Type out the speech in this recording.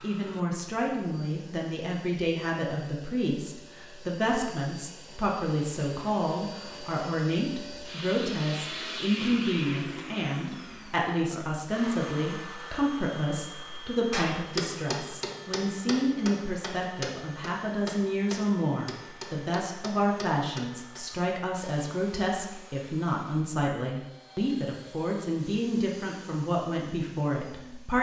Even more strikingly than the everyday habit of the priest, the vestments, properly so called, are ornate, grotesque, inconvenient, and, at least ostensibly, comfortless to the point of distress. When seen in the perspective of half a dozen years or more, the best of our fashions strike us as grotesque, if not unsightly. The relief it affords in being different from what went before it.